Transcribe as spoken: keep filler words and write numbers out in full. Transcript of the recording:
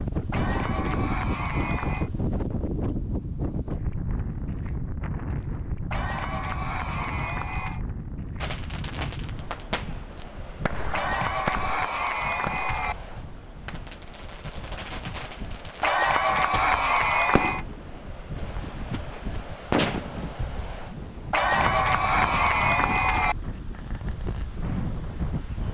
(no speech)